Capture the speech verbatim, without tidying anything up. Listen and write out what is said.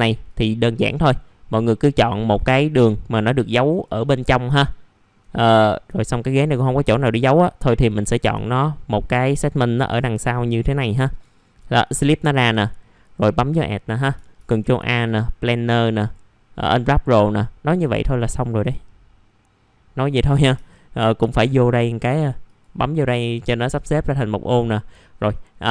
này thì đơn giản thôi, mọi người cứ chọn một cái đường mà nó được giấu ở bên trong ha. À, rồi xong cái ghế này cũng không có chỗ nào để giấu á, thôi thì mình sẽ chọn nó một cái segment nó ở đằng sau như thế này ha. Đó, slip nó ra nè, rồi bấm vào add nè ha, Ctrl A nè, Planner nè, uh, Unwrap Row nè, nói như vậy thôi là xong rồi đấy. Nói vậy thôi nha, uh, cũng phải vô đây một cái, uh, bấm vô đây cho nó sắp xếp ra thành một ô nè. Rồi